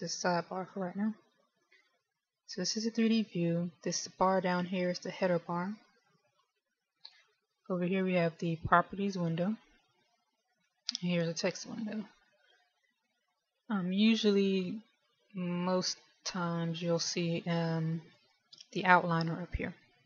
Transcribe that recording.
this sidebar for right now. So this is a 3D view. This bar down here is the header bar. Over here we have the properties window. And here's a text window. Usually, most times you'll see the outliner up here.